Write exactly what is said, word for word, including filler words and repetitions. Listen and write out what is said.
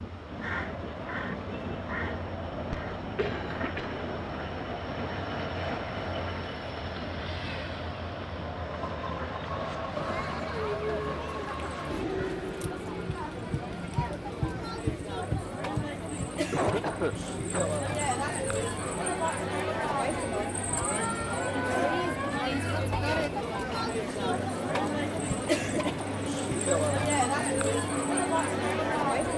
(no speech)